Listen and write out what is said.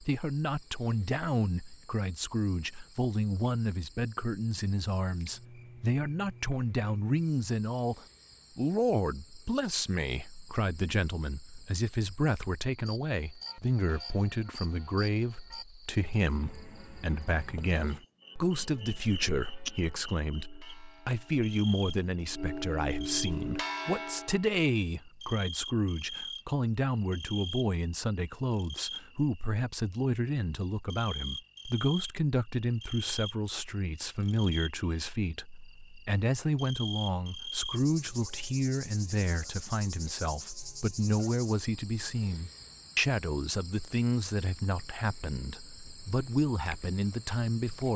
"They are not torn down," cried Scrooge, folding one of his bed curtains in his arms. "They are not torn down, rings and all." "Lord bless me!" cried the gentleman, as if his breath were taken away. The finger pointed from the grave to him, and back again. "Ghost of the future!" he exclaimed. "I fear you more than any spectre I have seen." "What's to-day?" cried Scrooge, calling downward to a boy in Sunday clothes, who perhaps had loitered in to look about him. The ghost conducted him through several streets familiar to his feet, and as they went along, Scrooge looked here and there to find himself, but nowhere was he to be seen. Shadows of the things that have not happened, but will happen in the time before